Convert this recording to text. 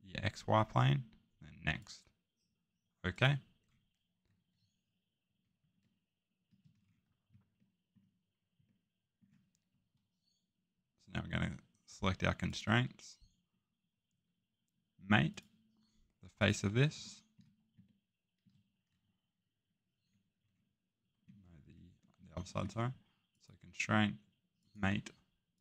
your XY plane, then next. Okay. So now we're going to select our constraints, mate the face of this, the other side, sorry. So constraint, mate